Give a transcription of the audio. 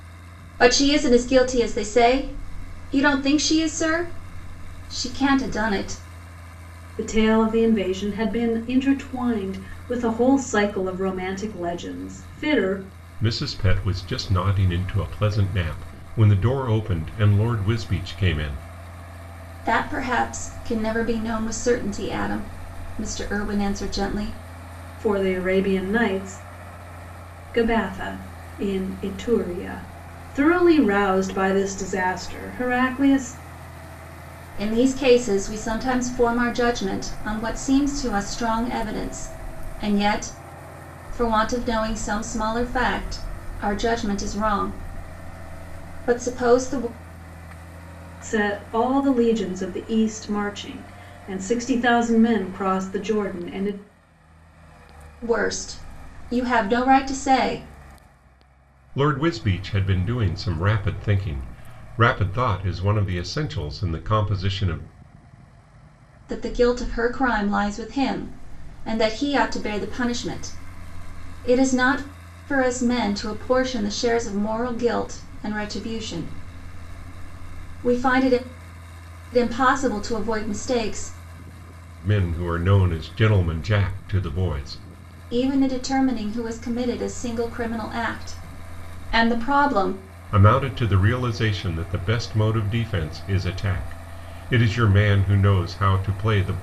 But she isn't as guilty as they say? You don't think she is, sir? She can't have done it." The tale of the invasion had been intertwined with a whole cycle of romantic legends, fitter. Mrs. Pett was just nodding into a pleasant nap when the door opened and Lord Wisbeach came in. "That perhaps can never be known with certainty, Adam," Mr. Irwin answered gently. For the Arabian Nights, Gabatha in Etruria. Thoroughly roused by this disaster, Heraclius. "In these cases we sometimes form our judgment on what seems to us strong evidence, and yet, for want of knowing some smaller fact, our judgment is wrong. But suppose the set all the legions of the East marching, and 60,000 men crossed the Jordan, and it... Worst. You have no right to say." Lord Wisbeach had been doing some rapid thinking. Rapid thought is one of the essentials in the composition of... "That the guilt of her crime lies with him, and that he ought to bear the punishment. It is not for us men to apportion the shares of moral guilt and retribution. We find it impossible to avoid mistakes." Men who are known as Gentleman Jack to the boys. "Even in determining who has committed a single criminal act. And the problem amounted to the realization that the best mode of defense is attack. It is your man who knows how to play the